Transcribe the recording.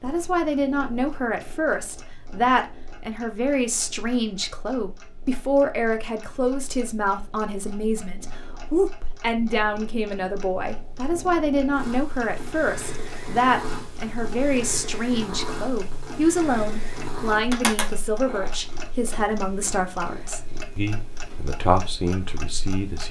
That is why they did not know her at first. That, and her very strange clothes. Before Eric had closed his mouth on his amazement, whoop, and down came another boy. That is why they did not know her at first. That, and her very strange clothes. He was alone, lying beneath the silver birch, his head among the starflowers. And the top seemed to recede as